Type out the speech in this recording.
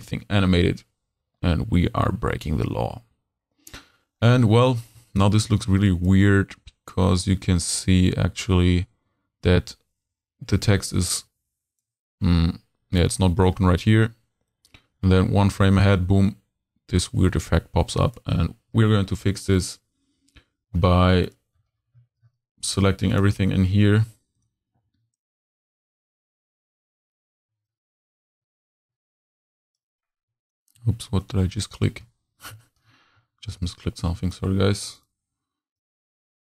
everything animated, and we are breaking the law. And well, now this looks really weird because you can see actually that the text is, it's not broken right here. And then one frame ahead, boom, this weird effect pops up. And we're going to fix this by selecting everything in here. Oops, what did I just click? Just misclicked something, sorry guys.